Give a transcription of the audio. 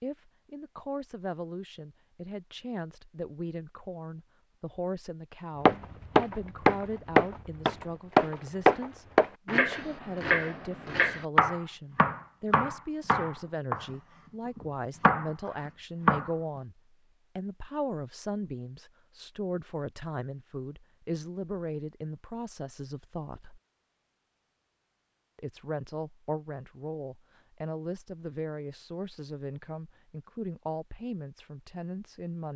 If, in the course of evolution, it had chanced that wheat and corn, the horse and the cow, had been crowded out in the struggle for existence, we should have had a very different civilization. There must be a source of energy, likewise, that mental action may go on, and the power of sunbeams, stored for a time in food, is liberated in the processes of thought. Its rental or rent roll, and a list of the various sources of income, including all payments from tenants in money.